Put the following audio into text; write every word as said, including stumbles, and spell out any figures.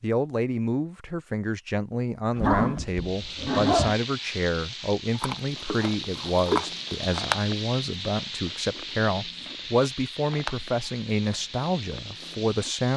The old lady moved her fingers gently on the round table by the side of her chair. Oh, infinitely pretty it was, as I was about to accept Carol, was before me professing a nostalgia for the sound